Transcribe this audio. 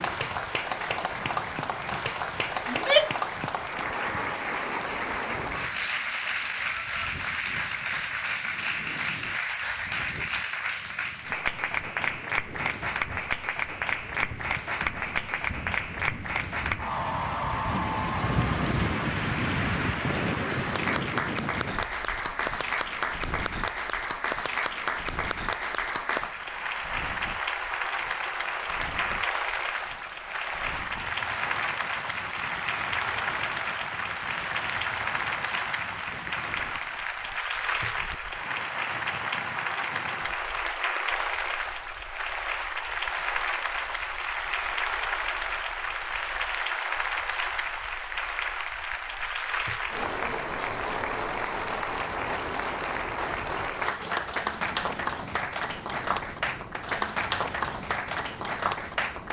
(no speech)